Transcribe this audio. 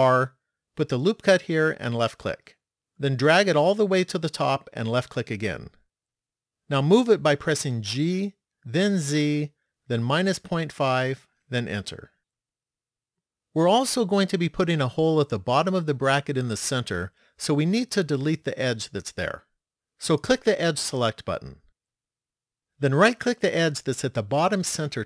bar, put the loop cut here and left click. Then drag it all the way to the top and left click again. Now move it by pressing G, then Z, then -0.5, then enter. We're also going to be putting a hole at the bottom of the bracket in the center, so we need to delete the edge that's there. So click the Edge Select button. Then right-click the edge that's at the bottom center